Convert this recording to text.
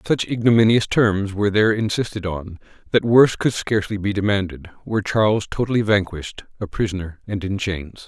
Such ignominious terms were there insisted on, that worse could scarcely be demanded, were Charles totally vanquished, a prisoner, and in chains.